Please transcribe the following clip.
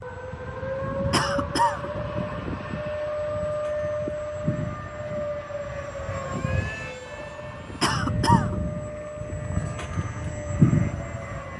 (no speech)